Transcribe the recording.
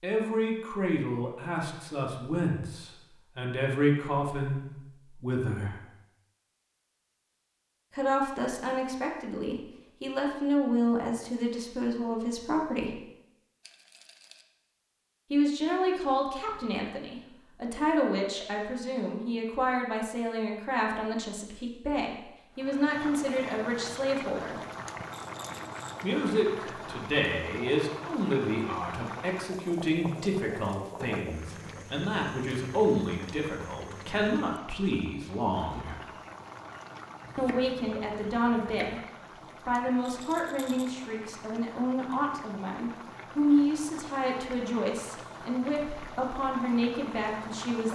Every cradle asks us whence, and every coffin whither. Cut off thus unexpectedly, he left no will as to the disposal of his property. He was generally called Captain Anthony, a title which, I presume, he acquired by sailing a craft on the Chesapeake Bay. He was not considered a rich slaveholder. Music today is only the art of executing difficult things, and that which is only difficult cannot please long. Awakened at the dawn of day by the most heart-rending shrieks of an own aunt of mine, whom he used to tie up to a joist and whip upon her naked back till she was